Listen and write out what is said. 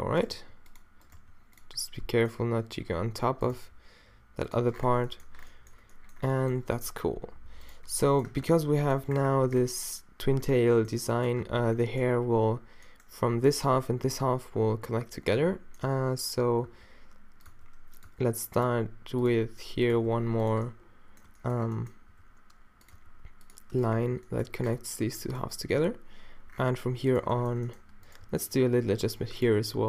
Alright, just be careful not to go on top of that other part, and that's cool. So because we have now this twin tail design, the hair will, from this half and this half, will connect together. So let's start with here one more line that connects these two halves together, and from here on let's do a little adjustment here as well.